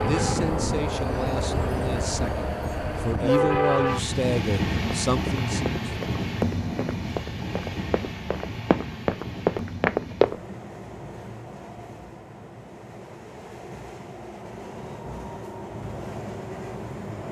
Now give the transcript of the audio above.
This sensation lasts only a second, for even while you stagger, something seems